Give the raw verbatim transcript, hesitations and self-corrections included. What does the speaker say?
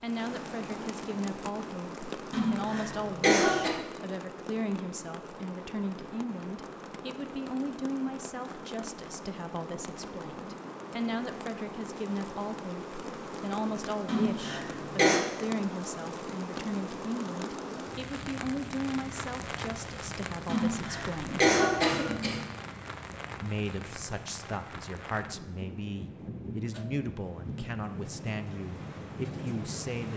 And now that Frederick has given up all hope and almost all wish of ever clearing himself and returning to England, it would be only doing myself justice to have all this explained. And now that Frederick has given up all hope and almost all wish of ever clearing himself and returning to England, it would be only doing myself justice to have all this explained. Made of such stuff as your heart may be, it is mutable and cannot withstand you. If you say